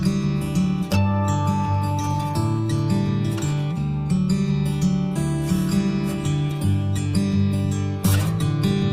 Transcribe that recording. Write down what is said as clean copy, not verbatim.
(no speech)